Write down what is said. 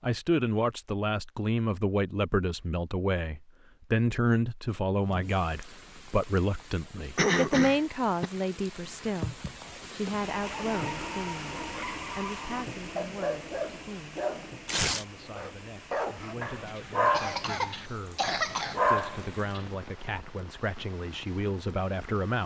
I stood and watched the last gleam of the white leopardess melt away, then turned to follow my guide, but reluctantly. Yet the main cause lay deeper still. She had outgrown singing, and was passing from word to thing. On the side of the neck, he went about in a soft-driven curve, stiff to the ground like a cat when scratchingly she wheels about after a mouse.